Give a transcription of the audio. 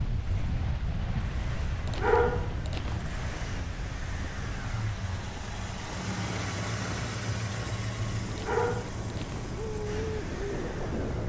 (no speech)